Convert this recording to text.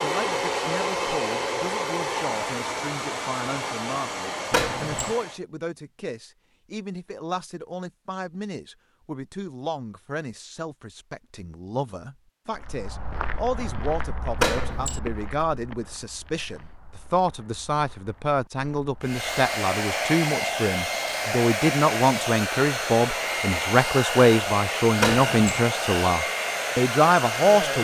The light that's never cold doesn't go short in a stringent financial market, and a courtship without a kiss, even if it lasted only 5 minutes, would be too long for any self-respecting lover. Fact is, all these water proverbs are to be regarded with suspicion. The thought of the sight of the pair tangled up in the stepladder was too much for him, though he did not want to encourage Bob in his reckless ways by showing enough interest to laugh. They drive a horse to